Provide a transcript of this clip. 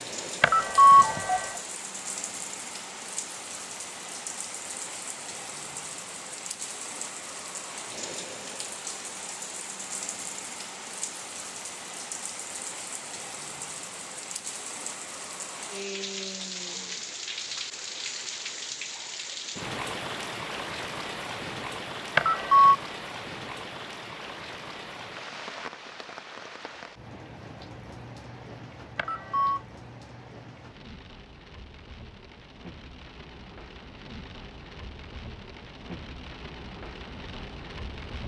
(no speech)